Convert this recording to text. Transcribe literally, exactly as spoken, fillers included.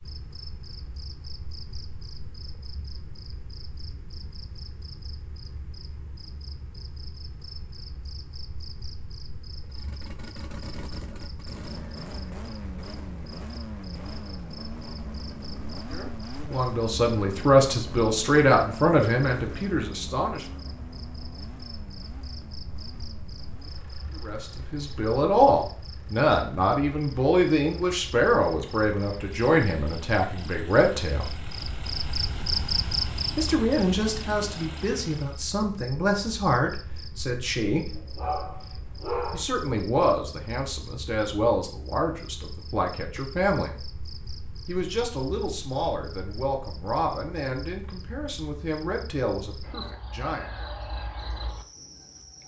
Longbill suddenly thrust his bill straight out in front of him, and to Peter's astonishment, the rest of his bill at all. None, not even Bully the English Sparrow, was brave enough to join him in attacking Big Redtail. "Mister Wren just has to be busy about something, bless his heart," said she. He certainly was the handsomest as well as the largest of the Flycatcher family. He was just a little smaller than Welcome Robin, and in comparison with him Redtail was a perfect giant.